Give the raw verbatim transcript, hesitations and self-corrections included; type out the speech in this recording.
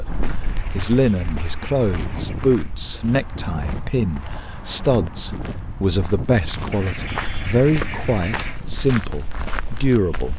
His linen, his clothes, boots, necktie, pin, studs, was of the best quality, very quiet, simple, durable.